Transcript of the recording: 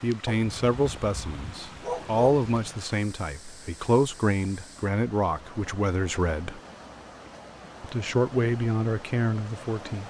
He obtained several specimens, all of much the same type, a close-grained granite rock which weathers red. A short way beyond our cairn of the 14th.